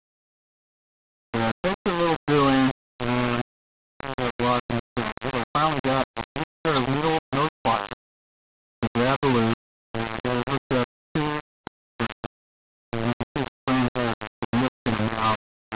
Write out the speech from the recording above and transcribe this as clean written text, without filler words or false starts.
(no speech)